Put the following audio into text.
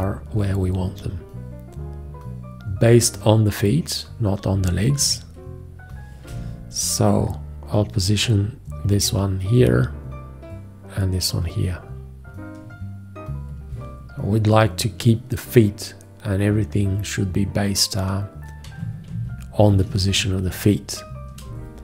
are where we want them. Based on the feet, not on the legs. So I'll position this one here and this one here. We'd like to keep the feet, and everything should be based on the position of the feet.